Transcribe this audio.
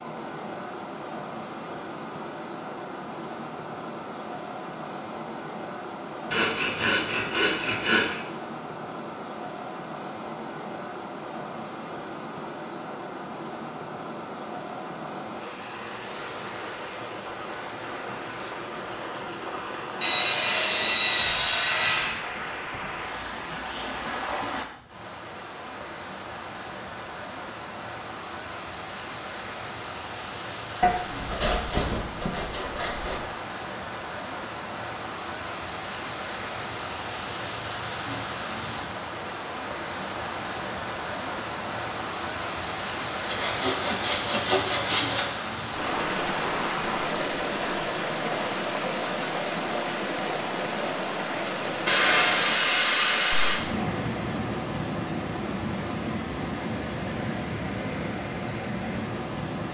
(no speech)